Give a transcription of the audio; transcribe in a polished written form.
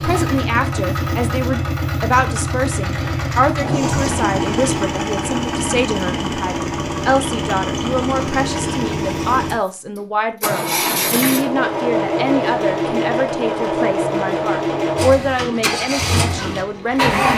Presently after, as they were about dispersing, Arthur came to her side and whispered that he had something to say to her in private. "Elsie, daughter, you are more precious to me than aught else in the wide world, and you need not fear that any other can ever take your place in my heart, or that I will make any connection that would render me